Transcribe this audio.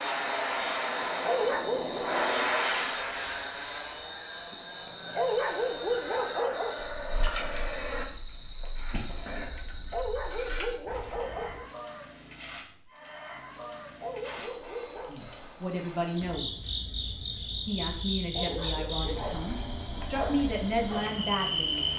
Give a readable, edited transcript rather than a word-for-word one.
What everybody knows. He asked me in a gently ironic tone. Struck me that Ned Land badly mistook